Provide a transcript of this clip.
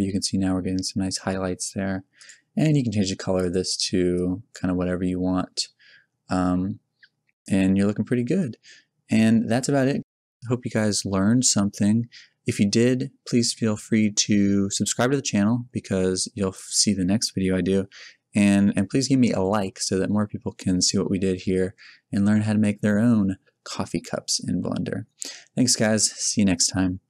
You can see now we're getting some nice highlights there. And you can change the color of this to kind of whatever you want. And you're looking pretty good. And that's about it. I hope you guys learned something. If you did, please feel free to subscribe to the channel because you'll see the next video I do. And please give me a like so that more people can see what we did here and learn how to make their own coffee cups in Blender. Thanks guys, see you next time.